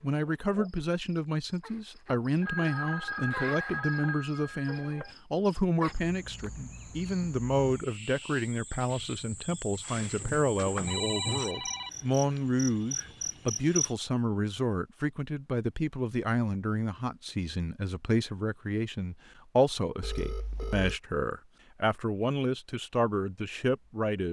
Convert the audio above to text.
When I recovered possession of my senses, I ran to my house and collected the members of the family, all of whom were panic-stricken. Even the mode of decorating their palaces and temples finds a parallel in the Old World. Montrouge, a beautiful summer resort frequented by the people of the island during the hot season as a place of recreation, also escaped. Smashed her. After one list to starboard, the ship righted